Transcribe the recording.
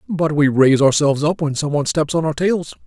But we raise ourselves up when someone steps on our tails.